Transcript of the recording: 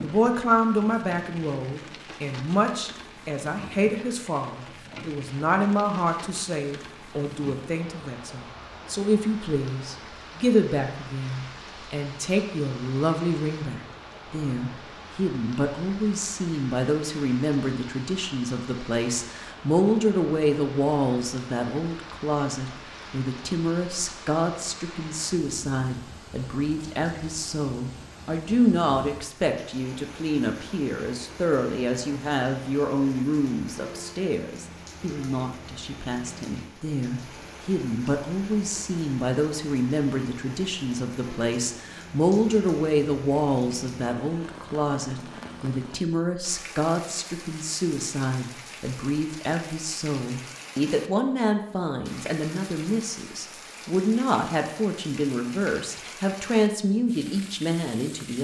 The boy climbed on my back and rode, and much as I hated his father, it was not in my heart to say or do a thing to vex him. So if you please, give it back again, and take your lovely ring back. There, hidden but always seen by those who remembered the traditions of the place, mouldered away the walls of that old closet where the timorous, God-stricken suicide had breathed out his soul. I do not expect you to clean up here as thoroughly as you have your own rooms upstairs, he remarked as she passed him. There, hidden but always seen by those who remembered the traditions of the place, mouldered away the walls of that old closet where the timorous, God-stricken suicide had breathed out his soul. He that one man finds and another misses would not, had fortune been reversed, have transmuted each man into the